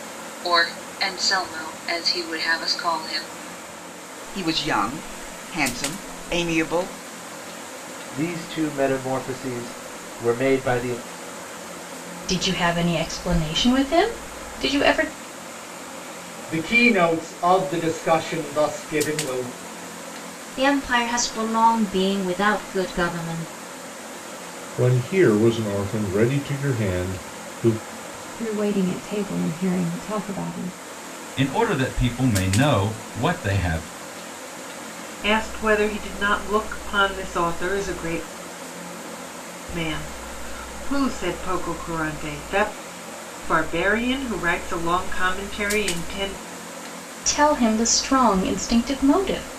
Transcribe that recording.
or Anselmo, as he would have us call him. He was young, handsome, amiable. These two metamorphoses were made by the... Did you have any explanation with him? Did you ever... The keynotes of the discussion thus given will... The empire has for long been without good government. When here was an orphan ready to your hand, who... You're waiting at table and hearing talk about him. In order that people may know what they have. Asked whether he did not look upon this author as a great man. Who, said Pococurante, that barbarian who writes a long commentary in 10... Tell him the strong instinctive motive.